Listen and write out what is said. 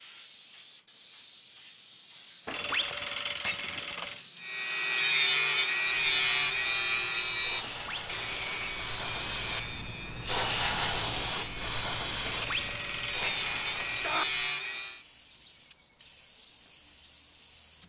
(no speech)